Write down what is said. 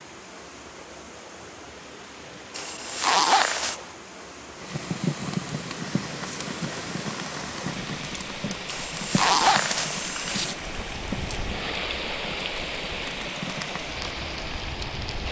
(no speech)